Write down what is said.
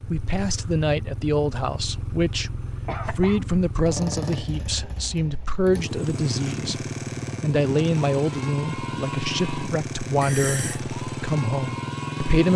We passed the night at the old house, which, freed from the presence of the heaps, seemed purged of the disease, and I lay in my old room like a shipwrecked wanderer come home. I paid him